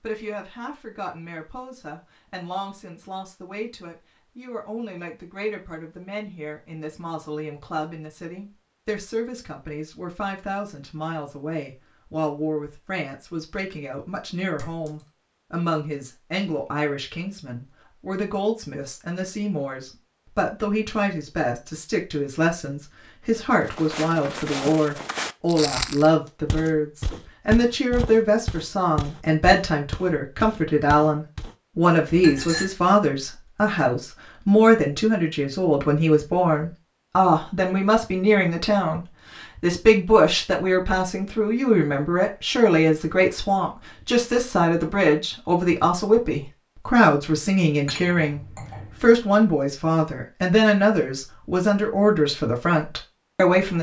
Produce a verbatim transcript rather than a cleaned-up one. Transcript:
But if you have half forgotten Mariposa, and long since lost the way to it, you are only like the greater part of the men here in this Mausoleum Club in the city. Their service companies were five thousand miles away, while war with France was breaking out much nearer home. Among his Anglo-Irish kinsmen were the Goldsmiths and the Seymours. But though he tried his best to stick to his lessons, his heart was wild for the war. Olaf loved the birds, and the cheer of their vesper song and bedtime twitter comforted Alan. One of these was his father's, a house more than two hundred years old when he was born. Ah, then we must be nearing the town. This big bush that we are passing through, you remember it, surely, as the great swamp, just this side of the bridge over the Ossawippi. Crowds were singing and cheering. First one boy's father, and then another's, was under orders for the front. Away from the